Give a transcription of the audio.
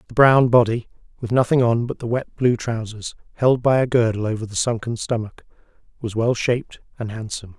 The brown body, with nothing on but the wet blue trousers, held by a girdle over the sunken stomach, was well-shaped and handsome.